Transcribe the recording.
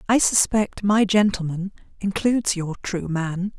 I suspect my gentleman includes your true man.